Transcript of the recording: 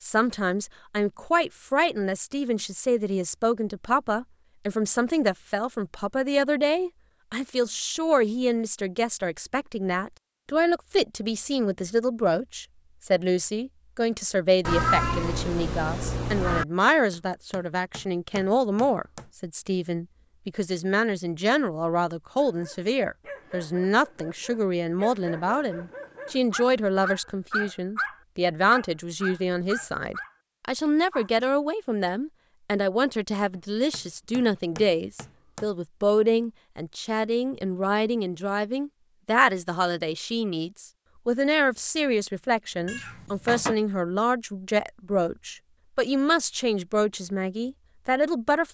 Sometimes I am quite frightened that Stephen should say that he has spoken to Papa, and from something that fell from Papa the other day, I feel sure he and Mr. Guest are expecting that." "Do I look fit to be seen with this little brooch?" said Lucy, going to survey the effect in the chimney glass. "And one admires that sort of action in Ken all the more," said Stephen, "because his manners in general are rather cold and severe. There's nothing sugary and maudlin about him." She enjoyed her lover's confusion. The advantage was usually on his side. "I shall never get her away from them, and I want her to have delicious do-nothing days, filled with boating and chatting and riding and driving. That is the holiday she needs." With an air of serious reflection, unfastening her large jet brooch. "But you must change brooches, Maggie. That little butterfly